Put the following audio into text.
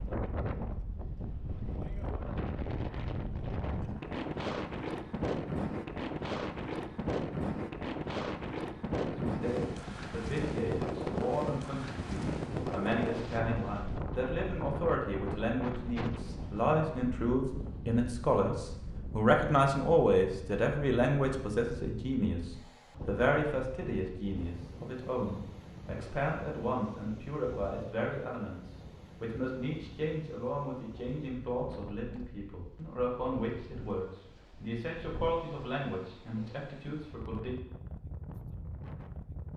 That living authority which language needs lies in truth in its scholars, who recognizing always that every language possesses a genius, the very fastidious genius of its own, expand at once and purify its very elements, which must needs change along with the changing thoughts of living people, or upon which it works. The essential qualities of language and its aptitudes for